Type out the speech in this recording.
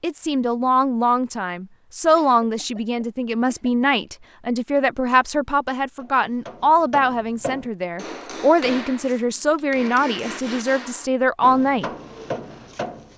It seemed a long, long time, so long that she began to think it must be night, and to fear that perhaps her papa had forgotten all about having sent her there, or that he considered her so very naughty as to deserve to stay there all night.